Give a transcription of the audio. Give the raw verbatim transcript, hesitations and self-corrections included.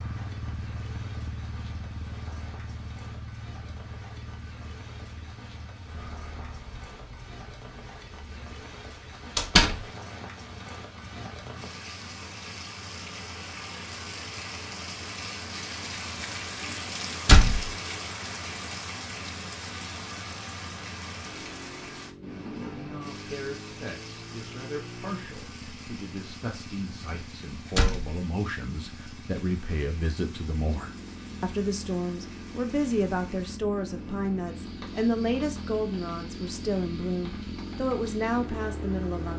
Partial to the disgusting sights and horrible emotions that repay a visit to the morgue. After the storms were busy about their stores of pine nuts, and the latest goldenrods were still in bloom, though it was now past the middle of October.